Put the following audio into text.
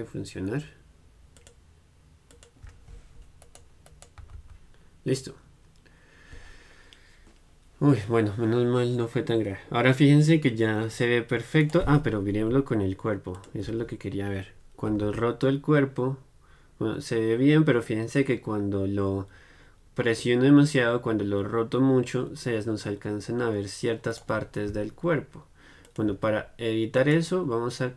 funcionar. Listo. Uy, bueno, menos mal no fue tan grave. Ahora fíjense que ya se ve perfecto. Ah, pero mirémoslo con el cuerpo. Eso es lo que quería ver. Cuando roto el cuerpo, bueno, se ve bien, pero fíjense que cuando lo presiono demasiado, cuando lo roto mucho, nos alcanzan a ver ciertas partes del cuerpo. Bueno, para evitar eso, vamos a